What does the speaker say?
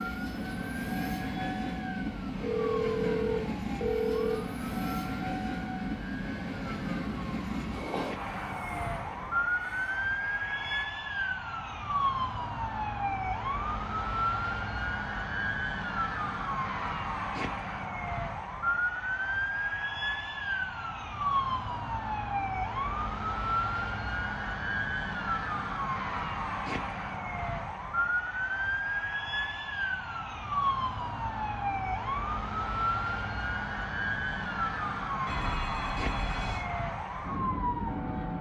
(no speech)